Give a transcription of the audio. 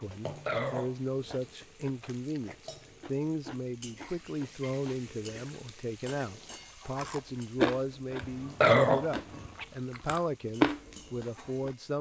When there is no such inconvenience, things may be quickly thrown into them or taken out, pockets and drawers may be covered up, and the palanquin would afford some